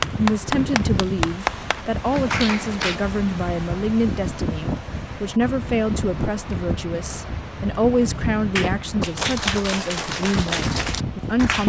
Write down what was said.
and was tempted to believe that all occurrences were governed by a malignant destiny, which never failed to oppress the virtuous, and always crowned the actions of such villains as the Green Knight with uncommon